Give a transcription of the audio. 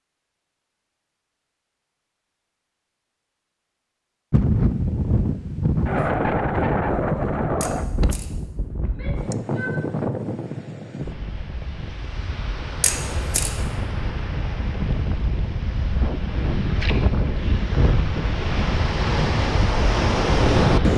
(no speech)